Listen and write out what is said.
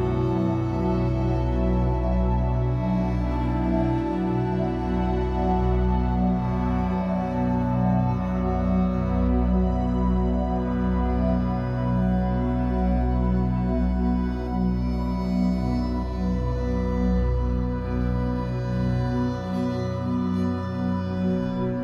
(no speech)